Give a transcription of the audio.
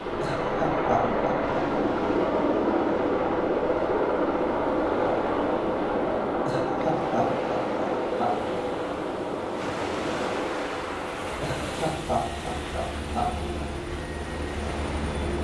(no speech)